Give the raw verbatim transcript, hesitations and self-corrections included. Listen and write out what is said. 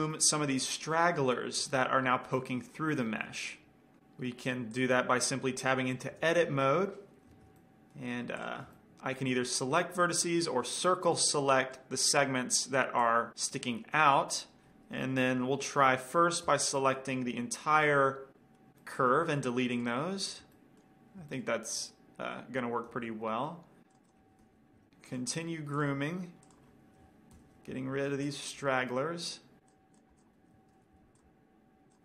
some of these stragglers that are now poking through the mesh. We can do that by simply tabbing into edit mode, and uh, I can either select vertices or circle select the segments that are sticking out, and then we'll try first by selecting the entire curve and deleting those. I think that's uh, going to work pretty well. Continue grooming, getting rid of these stragglers.